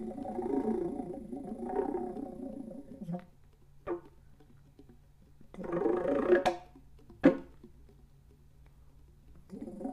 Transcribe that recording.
(no speech)